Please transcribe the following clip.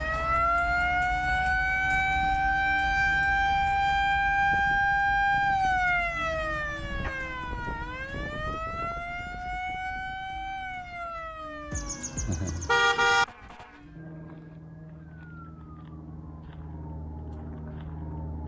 (no speech)